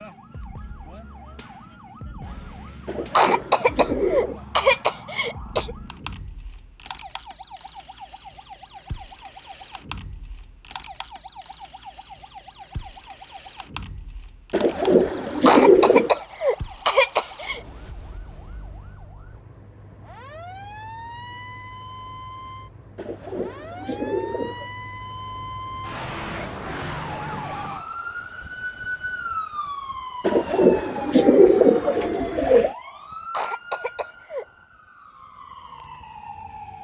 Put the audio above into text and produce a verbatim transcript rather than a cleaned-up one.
(no speech)